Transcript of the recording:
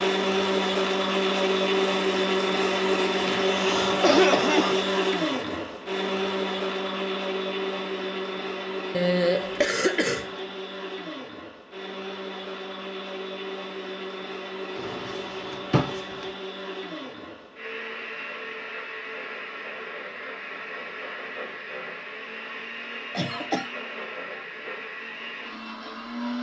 (no speech)